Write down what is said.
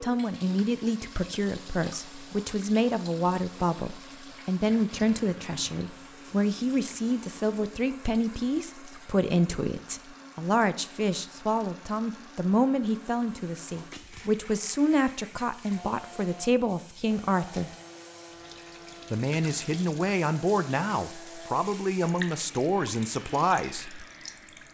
Tom went immediately to procure a purse, which was made of a water bubble, and then returned to the treasury, where he received a silver 3-penny piece put into it. A large fish swallowed Tom the moment he fell into the sea, which was soon after caught and bought for the table of King Arthur. The man is hidden away on board now, probably among the stores and supplies.